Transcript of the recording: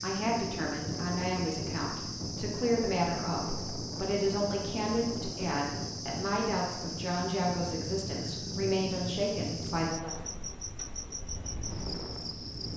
I have determined, on Naomi's account, to clear the matter up, but it is only candid to add that my doubts of John Jago's existence remained unshaken by the letter.